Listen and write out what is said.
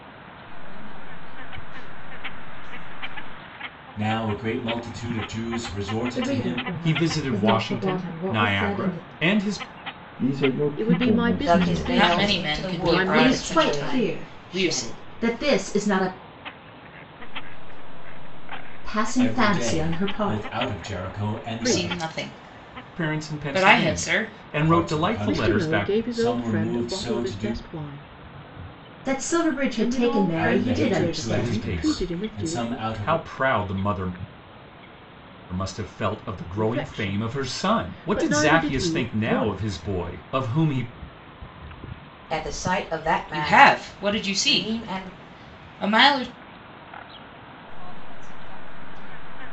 Now a great multitude of Jews resorted to him. He visited Washington, Niagara, and his... These are your people. It would be my business. Not many men could be a bride. It is quite clear, Lucy, that this is not a passing fancy on her part. Out of Jericho and received nothing. Parents in Pennsylvania. But I had, sir. And wrote delightful letters back. Some were moved so to do. That Silverbridge had taken Mary, he did understand. And some out of how proud the mother must have felt of the growing fame of her son. What did Zacchaeus think now of his boy, of whom he... At the sight of that man... You have? What did you see? A mile or...